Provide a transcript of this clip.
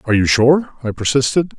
"Are you sure?" I persisted.